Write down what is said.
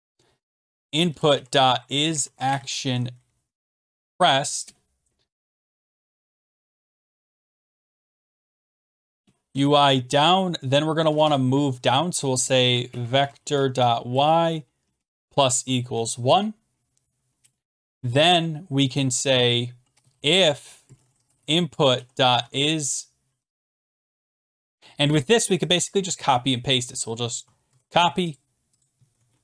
input.isAction pressed UI down. Then we're going to want to move down. So we'll say vector.y plus equals 1. Then we can say if input.is, and with this we could basically just copy and paste it. So we'll just copy,